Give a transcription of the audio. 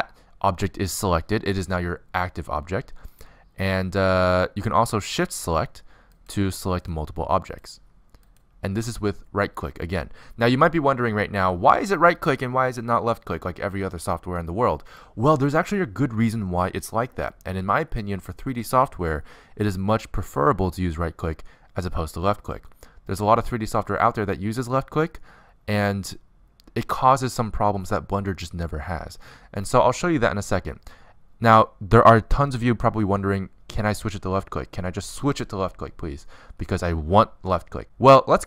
object is selected, it is now your active object. And you can also shift select to select multiple objects. And this is with right click again. Now you might be wondering right now, why is it right click and why is it not left click like every other software in the world? Well, there's actually a good reason why it's like that. And in my opinion, for 3D software, it is much preferable to use right click as opposed to left click. There's a lot of 3D software out there that uses left click, and it causes some problems that Blender just never has. And so I'll show you that in a second. Now, there are tons of you probably wondering, can I switch it to left click? Can I just switch it to left click, please? Because I want left click. Well, let's